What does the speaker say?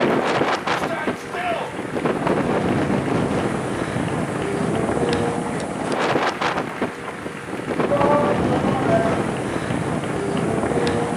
(no speech)